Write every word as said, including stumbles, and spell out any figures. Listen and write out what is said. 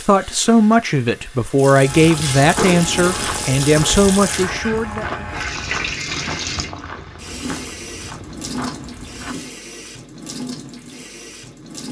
thought so much of it before I gave that answer, and am so much assured that...